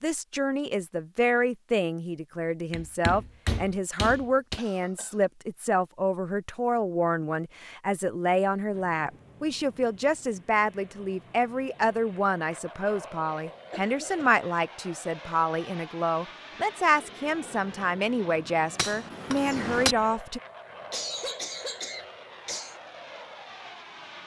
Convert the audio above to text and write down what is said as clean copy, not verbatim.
This journey is the very thing, he declared to himself, and his hard-worked hand slipped itself over her toil-worn one as it lay on her lap. We shall feel just as badly to leave every other one, I suppose, Polly. Henderson might like to, said Polly in a glow. Let's ask him sometime anyway, Jasper. The man hurried off to